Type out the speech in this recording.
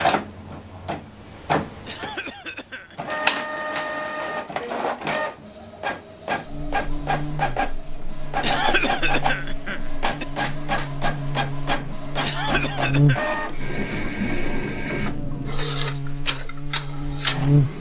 (no speech)